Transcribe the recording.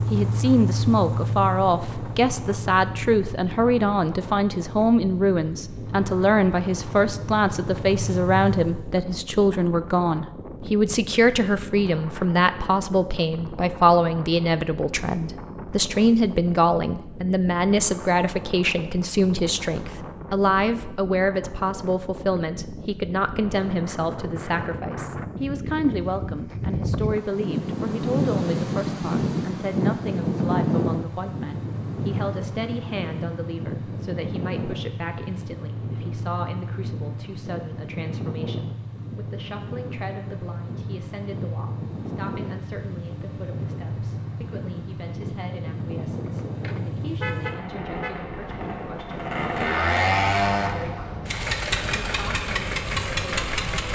He had seen the smoke afar off, guessed the sad truth, and hurried on to find his home in ruins, and to learn by his first glance at the faces around him that his children were gone. He would secure to her freedom from that possible pain by following the inevitable trend. The strain had been galling, and the madness of gratification consumed his strength. Alive, aware of its possible fulfillment, he could not condemn himself to the sacrifice. He was kindly welcomed, and his story believed, for he told only the first part, and said nothing of his life among the white men. He held a steady hand on the lever, so that he might push it back instantly if he saw in the crucible too sudden a transformation. With the shuffling tread of the blind, he ascended the walk, stopping uncertainly at the foot of the steps. Frequently he bent his head in acquiescence, and occasionally interjected a pertinent question.